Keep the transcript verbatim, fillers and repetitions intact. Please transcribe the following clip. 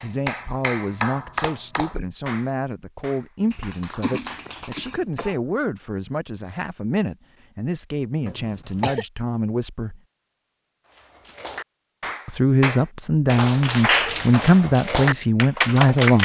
His Aunt Polly was knocked so stupid and so mad at the cold impudence of it that she couldn't say a word for as much as half a minute, and this gave me a chance to nudge Tom and whisper through his ups and downs, and when he come to that place he went right along.